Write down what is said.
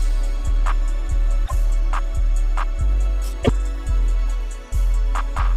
(no speech)